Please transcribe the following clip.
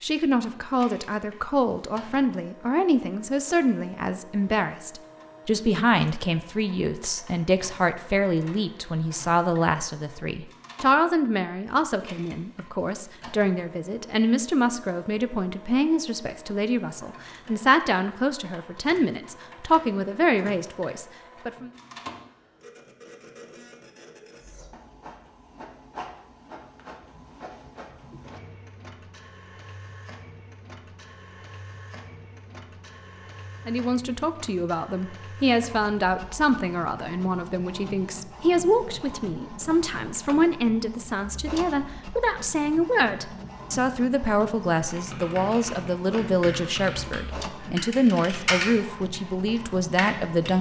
She could not have called it either cold or friendly or anything so certainly as embarrassed. Just behind came 3 youths, and Dick's heart fairly leaped when he saw the last of the 3. Charles and Mary also came in, of course, during their visit, and Mr. Musgrove made a point of paying his respects to Lady Russell, and sat down close to her for 10 minutes, talking with a very raised voice, but from... And he wants to talk to you about them. He has found out something or other in one of them which he thinks... He has walked with me, sometimes from one end of the sands to the other, without saying a word. Saw through the powerful glasses the walls of the little village of Sharpsburg, and to the north a roof which he believed was that of the